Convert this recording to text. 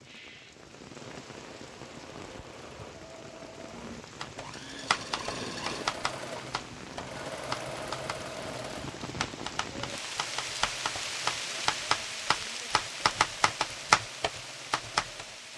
(no speech)